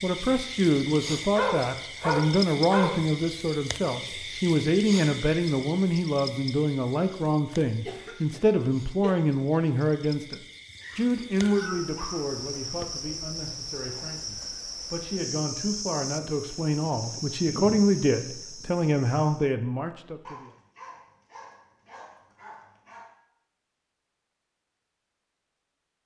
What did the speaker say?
What oppressed Jude was the thought that, having done a wrong thing of this sort himself, he was aiding and abetting the woman he loved in doing a like wrong thing, instead of imploring and warning her against it. Jude inwardly deplored what he thought to be unnecessary frankness, but she had gone too far not to explain all, which he accordingly did, telling him how they had marched up to the